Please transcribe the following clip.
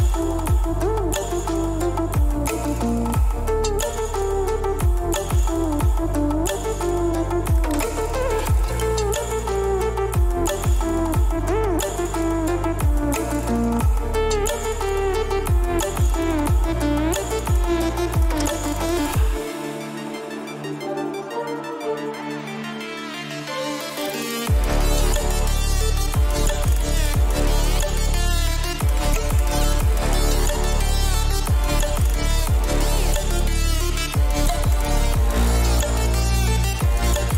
(no speech)